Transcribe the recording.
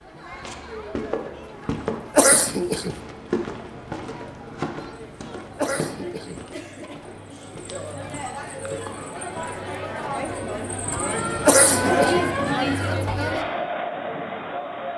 (no speech)